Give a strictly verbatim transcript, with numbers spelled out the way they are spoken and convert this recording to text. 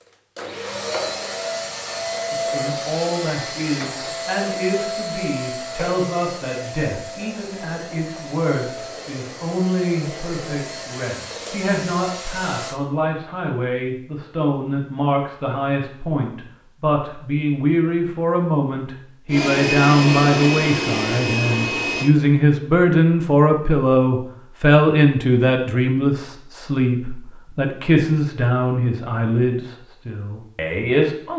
In all that is and is to be tells us that death, even at its worst, is only perfect rest. He has not passed on life's highway the stone that marks the highest point, but, being weary for a moment, he lay down by the wayside and, using his burden for a pillow, fell into that dreamless sleep that kisses down his eyelids still. A is